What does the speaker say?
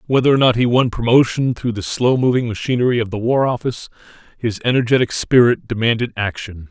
Whether or not he won promotion through the slow-moving machinery of the War Office, his energetic spirit demanded action.